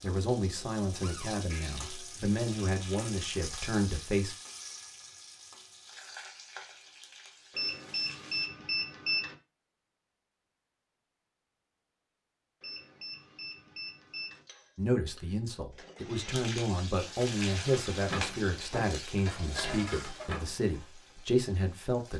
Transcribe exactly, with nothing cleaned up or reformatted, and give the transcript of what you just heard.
There was only silence in the cabin now. The men who had won the ship turned to face. Notice the insult. It was turned on, but only a hiss of atmospheric static came from the speaker of the city. Jason had felt the